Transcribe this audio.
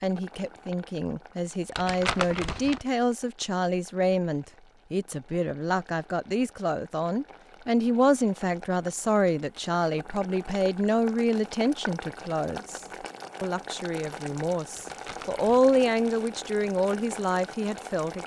And he kept thinking, as his eyes noted details of Charlie's raiment. It's a bit of luck I've got these clothes on. And he was in fact rather sorry that Charlie probably paid no real attention to clothes. The luxury of remorse for all the anger which during all his life he had felt